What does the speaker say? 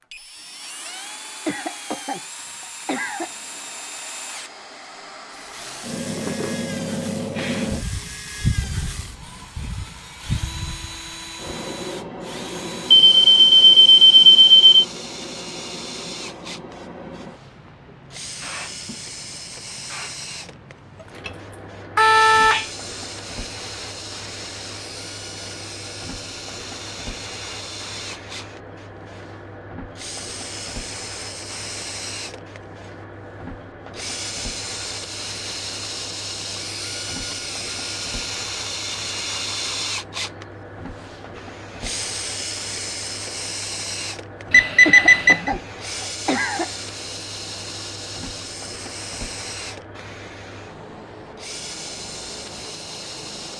(no speech)